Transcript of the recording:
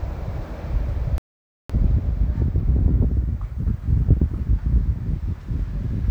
(no speech)